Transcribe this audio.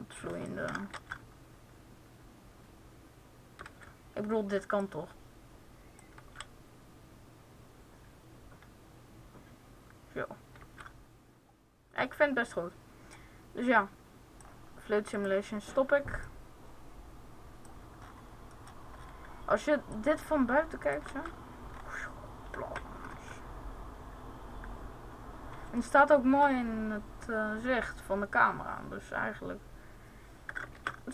vloeiende. Ik bedoel, dit kan toch? Zo. Ik vind het best goed. Dus ja. Float Simulation stop ik. Als je dit van buiten kijkt zo. En het staat ook mooi in het zicht van de camera. Dus eigenlijk